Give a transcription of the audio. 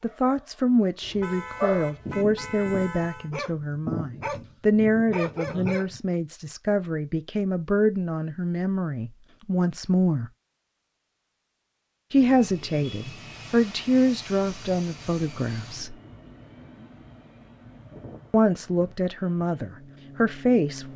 The thoughts from which she recoiled forced their way back into her mind. The narrative of the nursemaid's discovery became a burden on her memory once more. She hesitated. Her tears dropped on the photographs. Once looked at her mother. Her face